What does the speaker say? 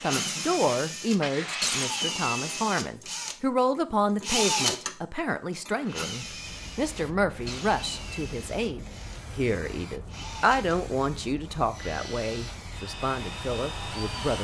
From its door emerged Mr. Thomas Harmon, who rolled upon the pavement, apparently strangling. Mr. Murphy rushed to his aid. "Here, Edith, I don't want you to talk that way," responded Philip with brotherly